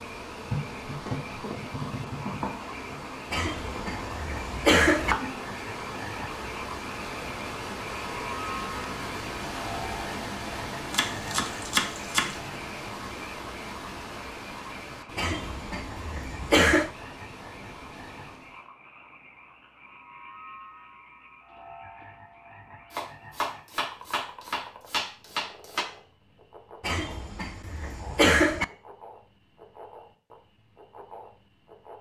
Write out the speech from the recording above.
(no speech)